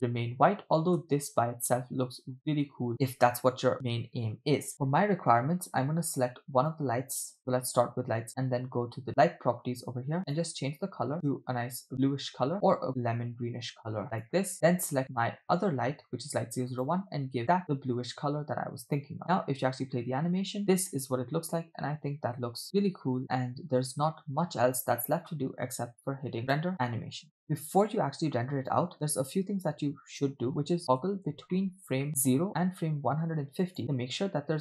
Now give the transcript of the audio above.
remain white, although this by itself looks really cool if that's what your main aim is. For my requirements, I'm going to select one of the lights. So let's start with lights and then go to the light properties over here and just change the color to a nice bluish color or a lemon greenish color like this. Then select my other light, which is light 001, and give that the bluish color that I was thinking of. Now, if you actually play the animation, this is what it looks like, and I think that looks really cool, and there's not much else that's left to do except for hitting render animation. Before you actually render it out, there's a few things that you should do, which is toggle between frame 0 and frame 150 to make sure that there's